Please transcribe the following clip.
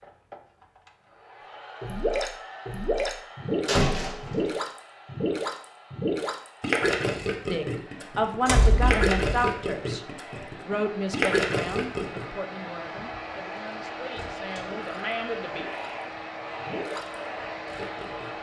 Of one of the government doctors, wrote Miss Betty Brown, Courtney Morgan. The man with the beard.